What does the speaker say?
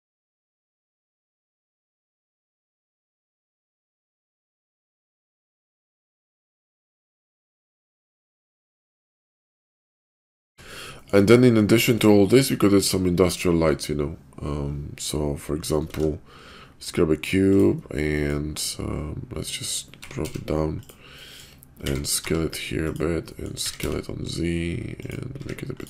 And then in addition to all this, we could add some industrial lights, you know. So for example, let's grab a cube and let's just drop it down and scale it here a bit and scale it on Z and make it a bit